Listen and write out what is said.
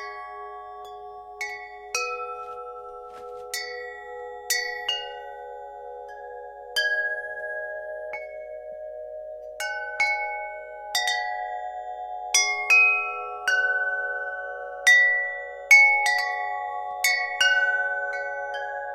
(no speech)